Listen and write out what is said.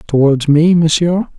Towards me, monsieur?